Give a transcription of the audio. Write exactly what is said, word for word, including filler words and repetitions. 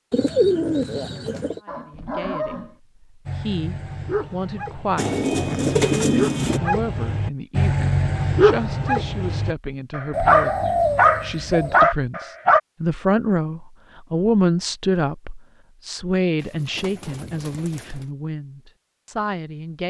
and gaiety. He wanted quiet. However, in the evening, just as she was stepping into her palanquin, she said to the prince, "In the front row, a woman stood up, swayed and shaken as a leaf in the wind. Society and gaiety